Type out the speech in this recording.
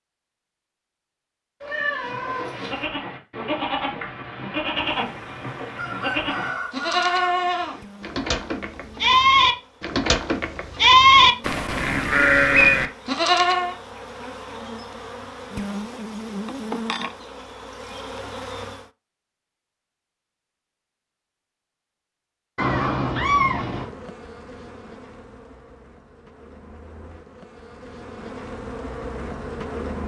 (no speech)